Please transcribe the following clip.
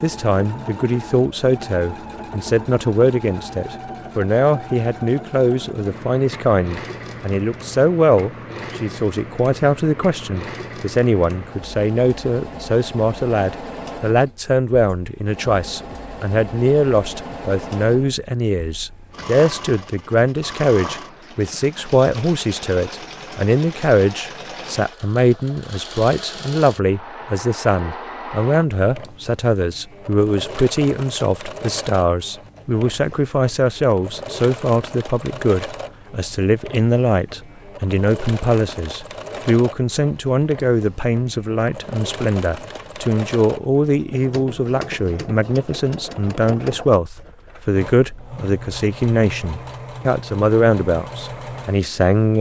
This time the goody thought so too, and said not a word against it, for now he had new clothes of the finest kind, and he looked so well, she thought it quite out of the question that any one could say no to so smart a lad. The lad turned round in a trice, and had near lost both nose and ears. There stood the grandest carriage, with 6 white horses to it, and in the carriage sat a maiden as bright and lovely as the sun. Around her sat others, who were as pretty and soft as stars. We will sacrifice ourselves so far to the public good as to live in the light, and in open palaces. We will consent to undergo the pains of light and splendour, to endure all the evils of luxury, magnificence, and boundless wealth, for the good of the Kosekin nation. Cut some other roundabouts, and he sang